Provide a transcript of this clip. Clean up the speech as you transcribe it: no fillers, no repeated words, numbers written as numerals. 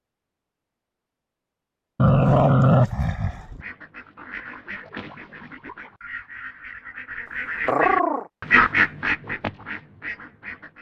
(no speech)